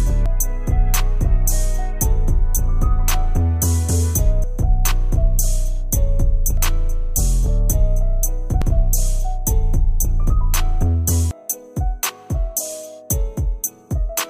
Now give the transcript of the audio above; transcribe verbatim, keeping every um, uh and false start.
(no speech)